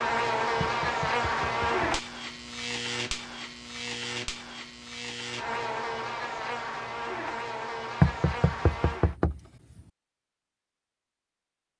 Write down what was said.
(no speech)